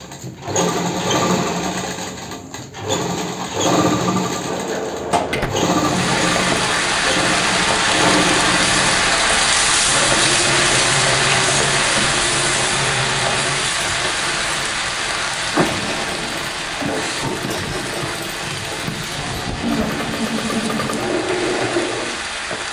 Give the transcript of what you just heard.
(no speech)